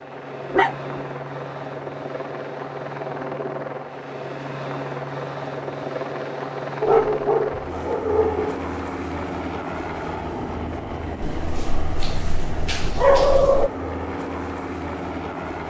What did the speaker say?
(no speech)